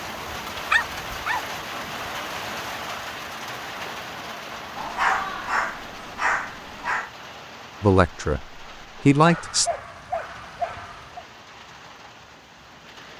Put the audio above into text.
Electra. He liked